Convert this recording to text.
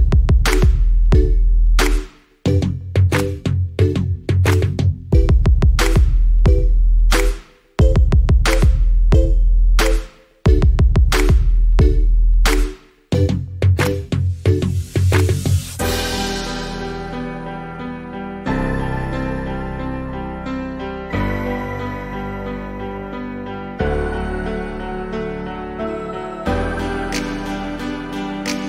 (no speech)